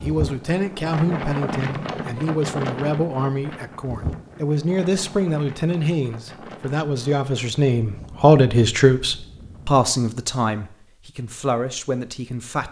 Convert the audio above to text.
He was Lieutenant Calhoun Pennington, and he was from the rebel army at Corinth. It was near this spring that Lieutenant Haynes, for that was the officer's name, halted his troops. Passing of the time, he can flourish when that he can fatten